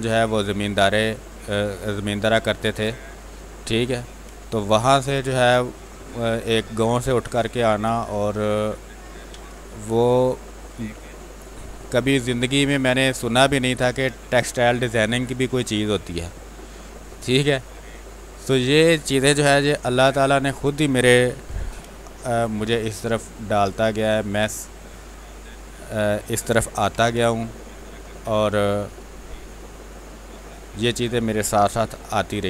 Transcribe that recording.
जो है वो ज़मींदारा करते थे, ठीक है। तो वहाँ से जो है एक गांव से उठ कर के आना, और वो कभी ज़िंदगी में मैंने सुना भी नहीं था कि टेक्सटाइल डिज़ाइनिंग की भी कोई चीज़ होती है, ठीक है। तो ये चीज़ें जो है ये अल्लाह ताला ने ख़ुद ही मुझे इस तरफ डालता गया है, मैं इस तरफ आता गया हूँ और ये चीज़ें मेरे साथ साथ आती रही।